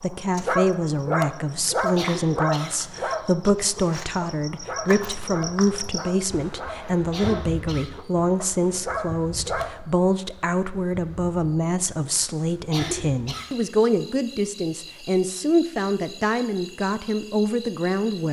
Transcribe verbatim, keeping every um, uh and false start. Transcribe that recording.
The cafe was a wreck of splinters and glass. The bookstore tottered, ripped from roof to basement, and the little bakery, long since closed, bulged outward above a mass of slate and tin. He was going a good distance and soon found that Diamond got him over the ground well.